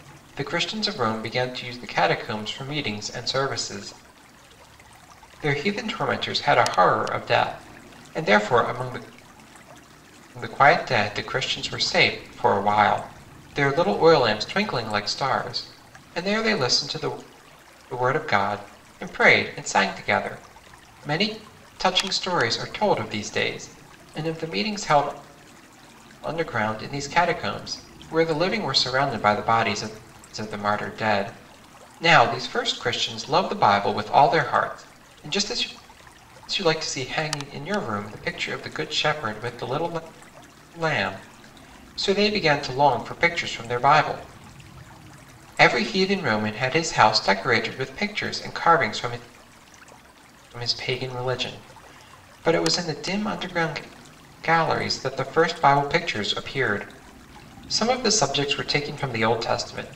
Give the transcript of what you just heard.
The Christians of Rome began to use the catacombs for meetings and services. Their heathen tormentors had a horror of death, and therefore among the quiet dead the Christians were safe for a while, their little oil lamps twinkling like stars, and there they listened to the word of God, and prayed and sang together. Many touching stories are told of these days, and of the meetings held underground in these catacombs, where the living were surrounded by the bodies of the martyred dead. Now, these first Christians loved the Bible with all their hearts, and just as you like to see hanging in your room the picture of the Good Shepherd with the little lamb, so they began to long for pictures from their Bible. Every heathen Roman had his house decorated with pictures and carvings from his pagan religion, but it was in the dim underground galleries that the first Bible pictures appeared. Some of the subjects were taken from the Old Testament,